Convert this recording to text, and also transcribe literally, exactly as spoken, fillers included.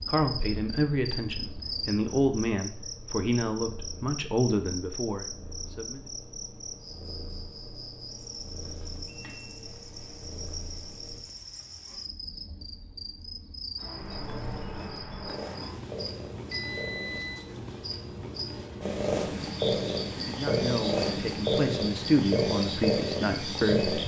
Karl paid him every attention, and the old man, for he now looked much older than before, submitted. Did not know what had taken place in the studio on the previous night, for